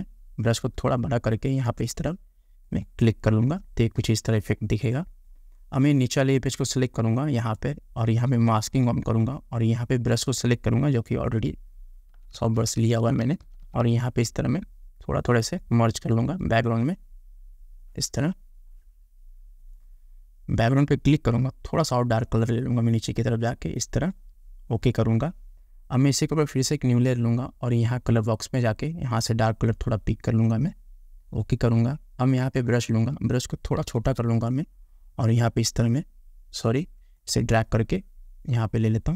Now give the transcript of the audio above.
Brush को थोड़ा बड़ा करके यहाँ पे इस तरह मैं क्लिक कर लूँगा तो कुछ इस तरह इफेक्ट दिखेगा। अब मैं नीचे वाले इमेज को सिलेक्ट करूँगा यहाँ पे और यहाँ पे मास्किंग ऑन करूँगा और यहाँ पे ब्रश को सिलेक्ट करूँगा जो कि ऑलरेडी सॉफ्ट ब्रश लिया हुआ है मैंने, और यहाँ पे इस तरह मैं थोड़ा थोड़ा से मर्ज कर लूँगा बैकग्राउंड में। इस तरह बैकग्राउंड पे क्लिक करूँगा, थोड़ा सा और डार्क कलर ले लूँगा मैं नीचे की तरफ जाके, इस तरह ओके करूँगा। अब मैं इसी के ऊपर फिर से एक न्यू लेयर लूँगा और यहाँ कलर बॉक्स में जाके यहाँ से डार्क कलर थोड़ा पिक कर लूँगा मैं, ओके करूँगा। अब मैं यहाँ पे ब्रश लूँगा, ब्रश को थोड़ा छोटा कर लूँगा मैं और यहाँ पे इस तरह में इसे ड्रैग करके यहाँ पे ले लेता हूँ